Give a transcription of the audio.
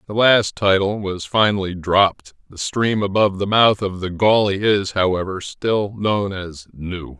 The last title was finally dropped. The stream above the mouth of the Gauley is, however, still known as New.